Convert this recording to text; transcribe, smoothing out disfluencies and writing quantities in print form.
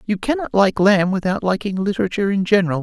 You cannot like lamb without liking literature in general.